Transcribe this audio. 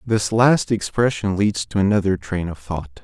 This last expression leads to another train of thought.